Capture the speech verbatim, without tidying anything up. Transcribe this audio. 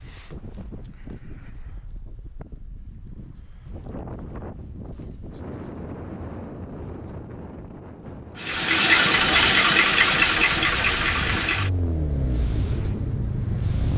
(no speech)